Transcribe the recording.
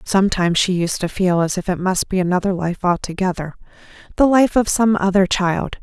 Sometimes she used to feel as if it must be another life altogether, the life of some other child,